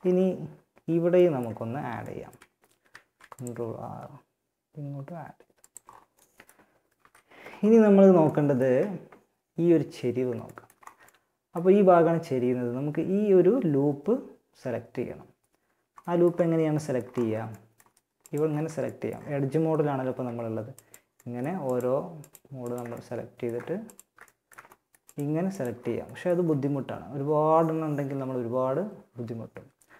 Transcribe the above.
ഇനി ഇവിടെയും നമുക്കൊന്ന് ആഡ് ചെയ്യാം. Ctrl R ഇങ്ങോട്ട് ആഡ് ചെയ്തു. ഇനി നമ്മൾ നോക്കേണ്ടത് ഈ ഒരു ചെരിവ് നോക്കാം. അപ്പോൾ ഈ ഭാഗമാണ് ചെരിയുന്നത്. നമുക്ക് ഈ ഒരു ലൂപ്പ് സെലക്ട് ചെയ്യണം. ആ ലൂപ്പ് എങ്ങനെയാണ് സെലക്ട് ചെയ്യുക? ഇങ്ങനെ സെലക്ട് ചെയ്യാം. എഡ്ജ് മോഡിലാണല്ലോ ഇപ്പോൾ നമ്മളുള്ളത്. ഇങ്ങനെ ഓരോ മോഡ് നമ്മൾ സെലക്ട് ചെയ്തിട്ട് ഇങ്ങനെ സെലക്ട് ചെയ്യാം. പക്ഷേ അത് ബുദ്ധിമുട്ടാണ്. ഒരുപാടെണ്ണം ഉണ്ടെങ്കിൽ നമ്മൾ ഒരുപാട് ബുദ്ധിമുട്ടും.